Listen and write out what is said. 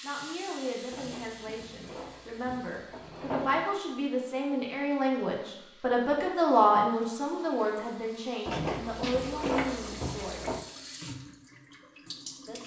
Not merely a different translation. Remember, for the Bible should be the same in every language, but a book of the law in which some of the words had been changed and the original meaning restored. This